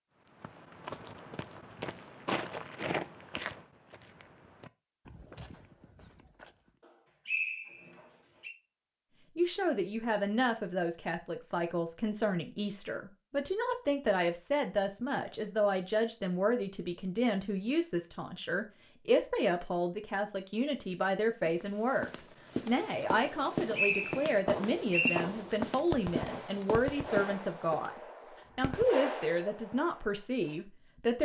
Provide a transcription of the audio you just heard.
You show that you have enough of those Catholic cycles concerning Easter. But do not think that I have said thus much as though I judge them worthy to be condemned who use this tonsure, if they uphold the Catholic unity by their faith and works. Nay, I confidently declare that many of them have been holy men and worthy servants of God. Now who is there that does not perceive that there